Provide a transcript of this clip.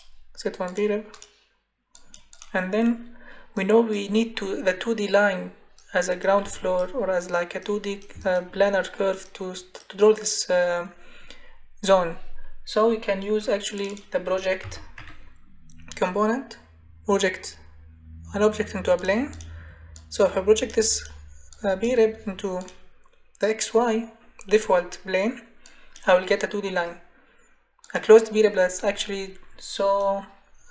set one variable, and then we know we need the 2D line as a ground floor or as like a 2D planar curve to draw this zone. So we can use actually the project component, project an object into a plane. So if I project this variable into the XY default plane, I will get a 2D line, a closed variable that's actually so